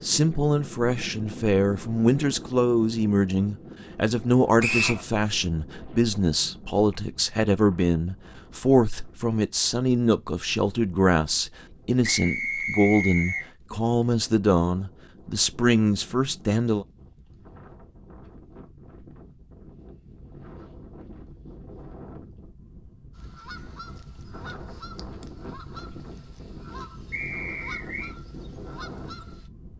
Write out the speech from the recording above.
simple and fresh and fair, from winter's close emerging, as if no artifice of fashion, business, politics had ever been, forth from its sunny nook of sheltered grass, innocent, golden, calm as the dawn, the spring's first dandelion.